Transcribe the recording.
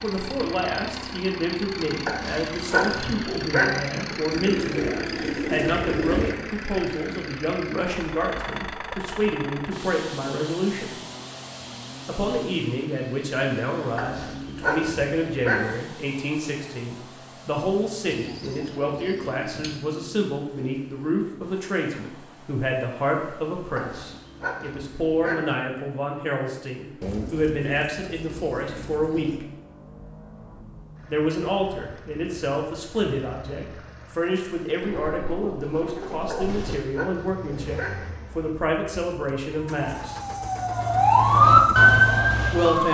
Before last, he had lived with me as the sole pupil whom the man, or Mintimer, had not the brilliant proposals of the young Russian guardsman persuaded me to break my resolution. Upon the evening at which I am now arrived, the 22nd of January, 1816, the whole city, in its wealthier classes, was assembled beneath the roof of a tradesman who had the heart of a prince. It was poor maniacal Von Harrelstein, who had been absent in the forest for a week. There was an altar, in itself a splendid object, furnished with every article of the most costly material and workmanship for the private celebration of Mass. Well,